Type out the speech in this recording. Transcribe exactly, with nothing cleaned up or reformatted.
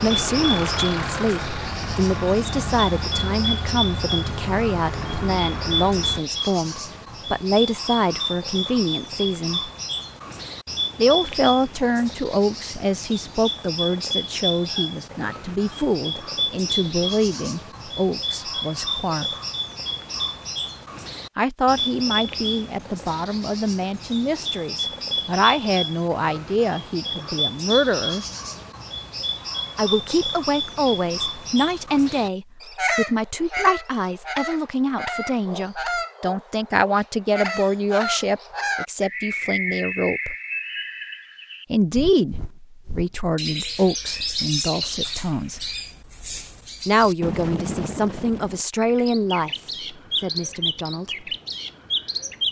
No sooner was June asleep than the boys decided the time had come for them to carry out a plan long since formed, but laid aside for a convenient season. The old fellow turned to Oakes as he spoke the words that showed he was not to be fooled into believing Oakes was Clark. I thought he might be at the bottom of the mansion mysteries, but I had no idea he could be a murderer. I will keep awake always, night and day, with my two bright eyes ever looking out for danger. Don't think I want to get aboard your ship, except you fling me a rope. Indeed, retorted Oakes in dulcet tones. Now you are going to see something of Australian life, said Mister MacDonald.